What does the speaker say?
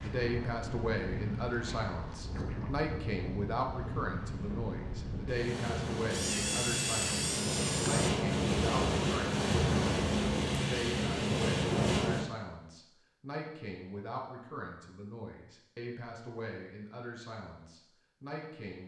The day passed away in utter silence. Night came without recurrence of the noise. The day passed away in utter silence. Night came without recurrence of the noise. The day passed away in utter silence. Night came without recurrence of the noise. The day passed away in utter silence. Night came